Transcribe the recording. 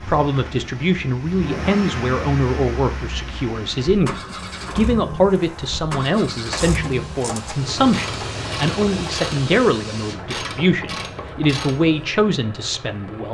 problem of distribution really ends where owner or worker secures his income. Giving a part of it to someone else is essentially a form of consumption, and only secondarily a mode of distribution. It is the way chosen to spend the wealth.